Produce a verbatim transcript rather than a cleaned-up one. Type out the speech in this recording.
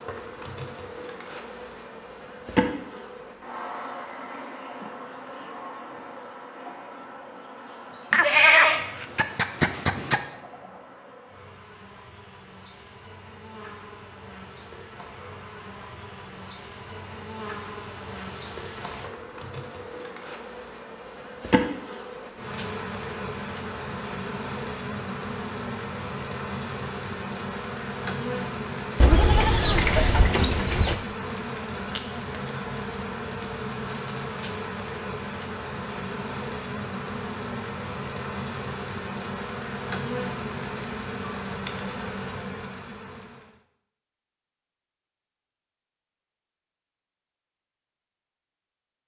(no speech)